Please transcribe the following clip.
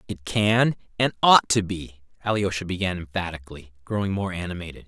It can and ought to be, Alyosha began emphatically, growing more animated.